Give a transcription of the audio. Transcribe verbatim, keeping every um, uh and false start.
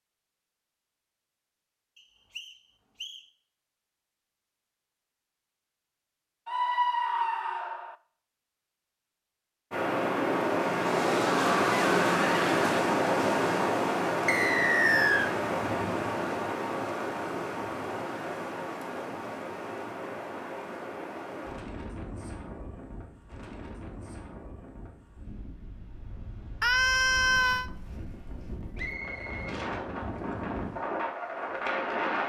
(no speech)